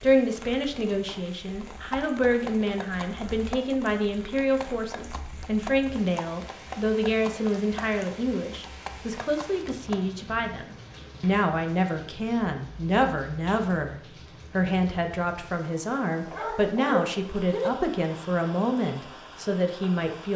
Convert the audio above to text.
During the Spanish negotiation, Heidelberg and Mannheim had been taken by the imperial forces, and Frankendale, though the garrison was entirely English, was closely besieged by them. "Now I never can, never, never." Her hand had dropped from his arm, but now she put it up again for a moment, so that he might feel